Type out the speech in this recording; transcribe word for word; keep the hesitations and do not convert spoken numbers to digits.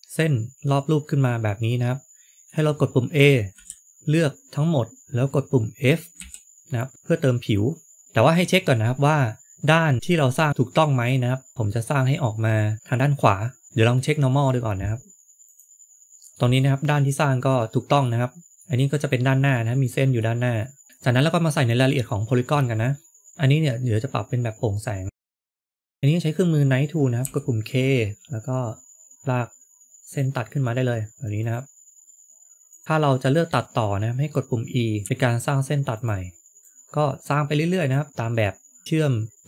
เส้นรอบรูปขึ้นมาแบบนี้นะครับให้เรากดปุ่ม A เลือกทั้งหมดแล้วกดปุ่ม F นะครับเพื่อเติมผิวแต่ว่าให้เช็คก่อนนะครับว่าด้านที่เราสร้างถูกต้องไหมนะครับผมจะสร้างให้ออกมาทางด้านขวาเดี๋ยวลองเช็ค normal ดูก่อนนะครับตรงนี้นะครับด้านที่สร้างก็ถูกต้องนะครับอันนี้ก็จะเป็นด้านหน้านะมีเส้นอยู่ด้านหน้าจากนั้นเราก็มาใส่ในรายละเอียดของ polygon กันนะอันนี้เนี่ยเดี๋ยวจะปรับเป็นแบบโปร่งแสงอันนี้ใช้เครื่องมือ night tool นะครับกดปุ่ม K แล้วก็ลากเส้นตัดขึ้นมาได้เลยแบบนี้นะครับถ้าเราจะเลือกตัดต่อนะให้กดปุ่ม E ในการสร้างเส้นตัดใหม่ก็สร้างไปเรื่อยๆนะครับตามแบบเชื่อม